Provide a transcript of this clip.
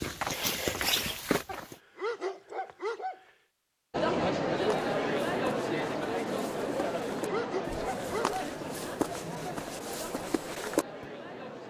(no speech)